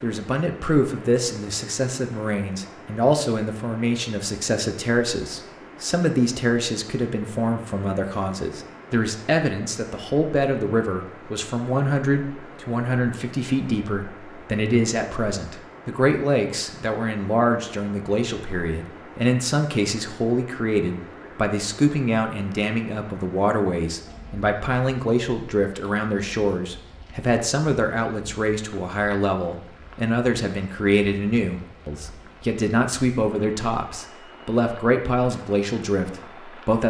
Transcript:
There is abundant proof of this in the successive moraines and also in the formation of successive terraces. Some of these terraces could have been formed from other causes. There is evidence that the whole bed of the river was from 100 to 150 feet deeper than it is at present. The Great Lakes that were enlarged during the glacial period, and in some cases wholly created by the scooping out and damming up of the waterways and by piling glacial drift around their shores, have had some of their outlets raised to a higher level, and others have been created anew, yet did not sweep over their tops, but left great piles of glacial drift, both at